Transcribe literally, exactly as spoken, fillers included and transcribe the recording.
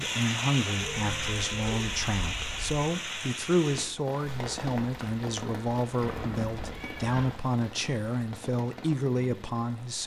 and hungry after his long tramp. So he threw his sword, his helmet, and his revolver belt down upon a chair and fell eagerly upon his